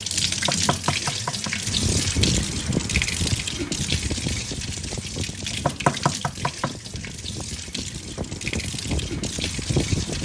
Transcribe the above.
(no speech)